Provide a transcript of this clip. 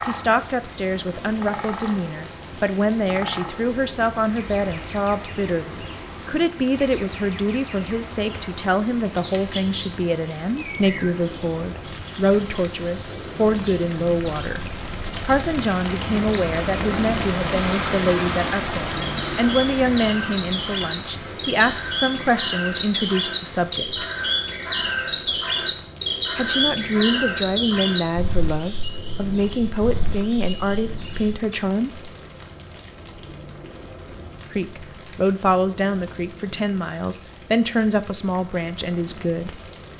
He stalked upstairs with unruffled demeanor, but when there she threw herself on her bed and sobbed bitterly. Could it be that it was her duty for his sake to tell him that the whole thing should be at an end? Snake River Ford. Road tortuous, ford good in low water. Parson John became aware that his nephew had been with the ladies at Upton, and when the young man came in for lunch, he asked some question which introduced the subject. Had she not dreamed of driving men mad for love, of making poets sing and artists paint her charms? Creek. Road follows down the creek for 10 miles, then turns up a small branch and is good.